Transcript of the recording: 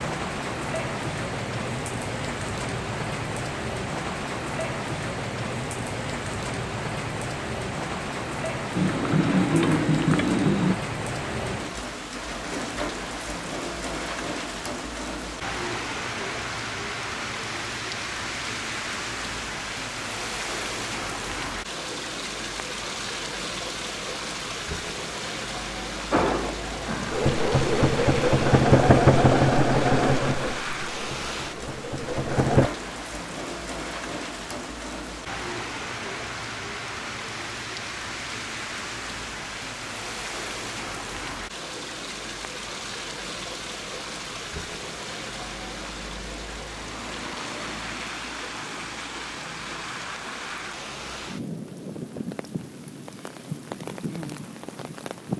(no speech)